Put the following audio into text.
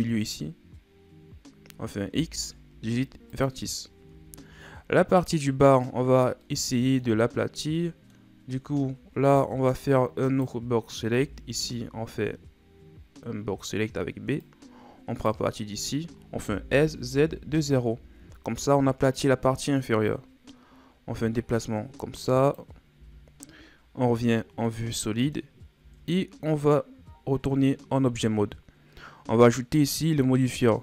milieu ici. On fait un X, digite vertice. La partie du bas, on va essayer de l'aplatir. Du coup, là, on va faire un autre box select. Ici, on fait un box select avec B. On prend la partie d'ici. On fait un S, Z de 0. Comme ça, on aplatit la partie inférieure. On fait un déplacement comme ça. On revient en vue solide. Et on va retourner en objet mode. On va ajouter ici le modifier